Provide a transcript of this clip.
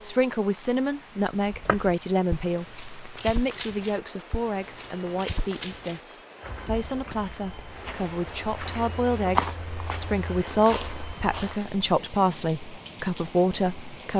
Sprinkle with cinnamon, nutmeg and grated lemon peel. Then mix with the yolks of 4 eggs and the whites beaten stiff. Place on a platter, cover with chopped hard-boiled eggs, sprinkle with salt, paprika and chopped parsley, a cup of water, cover